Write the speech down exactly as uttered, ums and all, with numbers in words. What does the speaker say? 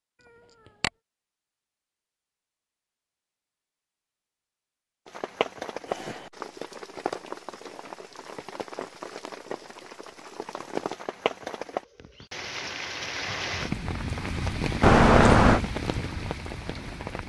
(no speech)